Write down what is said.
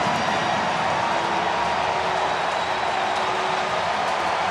(no speech)